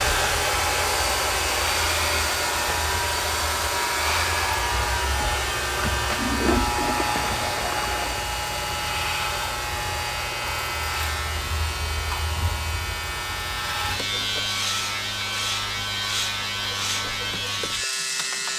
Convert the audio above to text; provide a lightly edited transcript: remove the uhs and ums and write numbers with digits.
(no speech)